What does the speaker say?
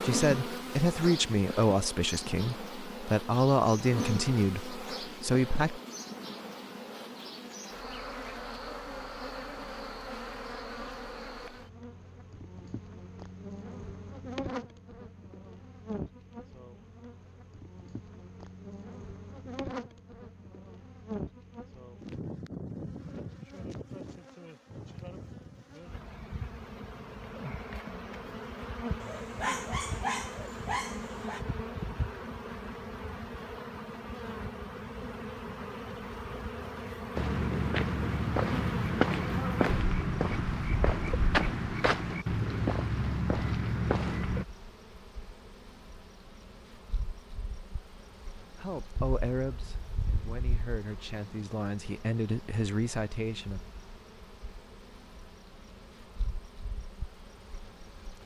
She said, "It hath reached me, O auspicious king, that Ala al-Din continued, so he packed Help, O Arabs! When he heard her chant these lines, he ended his recitation of